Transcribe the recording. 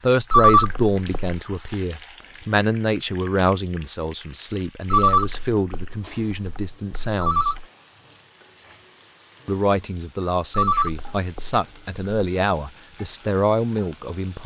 First rays of dawn began to appear. Man and nature were rousing themselves from sleep, and the air was filled with a confusion of distant sounds. The writings of the last century, I had sucked at an early hour the sterile milk of impulse.